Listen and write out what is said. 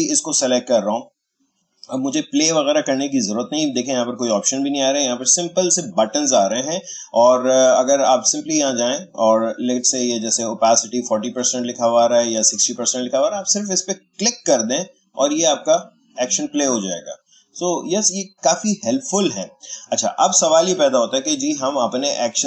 इसको सेलेक्ट कर रहा हूँ। अब मुझे प्ले वगैरह करने की जरूरत नहीं, देखें यहाँ पर कोई ऑप्शन भी नहीं आ रहा है, यहाँ पर सिंपल से बटन्स आ रहे हैं। और अगर आप सिंपली यहाँ जाएं और लेट्स से ये जैसे ओपेसिटी 40% लिखा हुआ आ रहा है या 60% लिखा हुआ आ रहा है, आप सिर्फ इस पर क्लिक कर दें और ये आपका एक्शन प्ले हो जाएगा। सो यस, ये काफी हेल्पफुल है। अच्छा, अब सवाल ये पैदा होता है कि जी हम अपने एक्शन